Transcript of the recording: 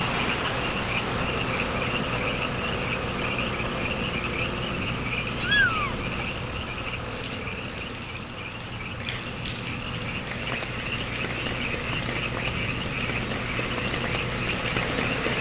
(no speech)